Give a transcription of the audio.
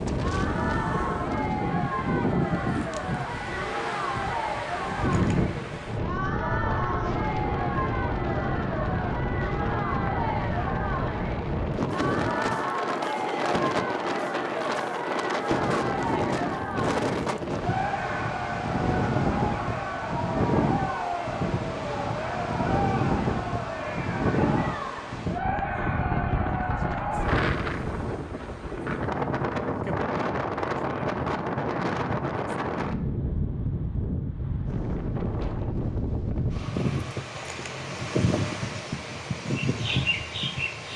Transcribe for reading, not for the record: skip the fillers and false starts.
(no speech)